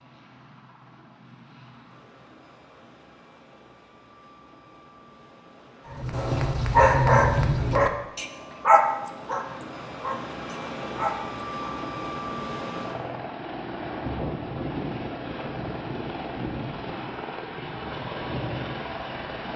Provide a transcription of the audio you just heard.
(no speech)